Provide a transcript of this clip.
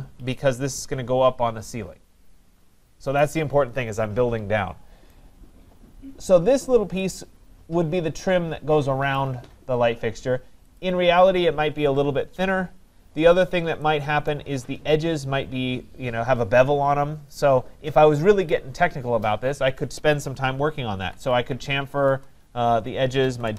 because this is going to go up on the ceiling. So that's the important thing, is I'm building down. So this little piece would be the trim that goes around the light fixture. In reality, it might be a little bit thinner. The other thing that might happen is the edges might be, have a bevel on them. So if I was really getting technical about this, I could spend some time working on that. So I could chamfer the edges. My